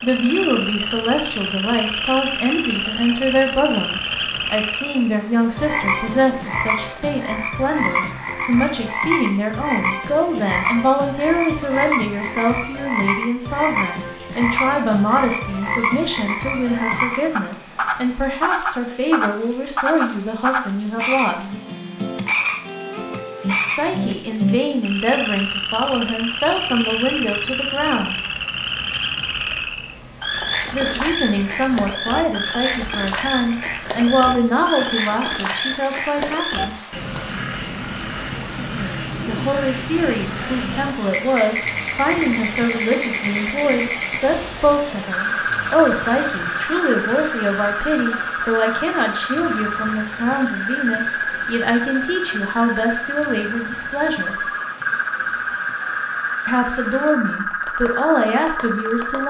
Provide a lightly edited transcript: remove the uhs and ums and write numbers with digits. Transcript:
The view of these celestial delights caused envy to enter their bosoms, at seeing their young sister possessed of such state and splendor, so much exceeding their own. Go then, and voluntarily surrender yourself to your lady and sovereign, and try by modesty and submission to win her forgiveness, and perhaps her favor will restore you the husband you have lost." Psyche, in vain endeavoring to follow him, fell from the window to the ground. This reasoning somewhat quieted Psyche for a time, and while the novelty lasted she felt quite happy. The holy Ceres, whose temple it was, finding her so religiously employed, thus spoke to her: "O Psyche, truly worthy of our pity, though I cannot shield you from the frowns of Venus, yet I can teach you how best to allay her displeasure. Perhaps adore me, but all I ask of you is to